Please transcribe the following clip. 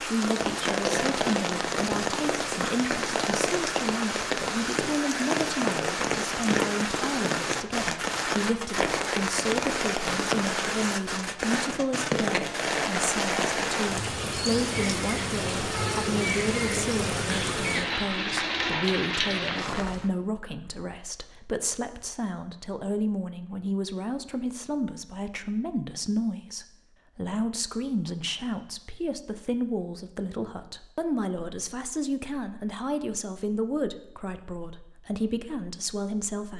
We loved each other so tenderly, and our tastes and interests were so much alike that we determined never to marry but to spend our entire lives together. We lifted it and saw before him the image of a maiden beautiful as the day and sad as the tomb, clothed in a white robe, having a border of silver on her pearls. The weary tailor required no rocking to rest, but slept sound till early morning, when he was roused from his slumbers by a tremendous noise. Loud screams and shouts pierced the thin walls of the little hut. "Run, my lord, as fast as you can, and hide yourself in the wood," cried Broad, and he began to swell himself out.